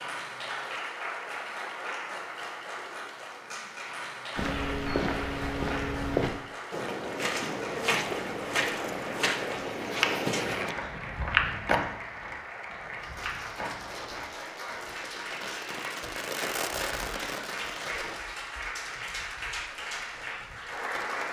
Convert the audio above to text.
(no speech)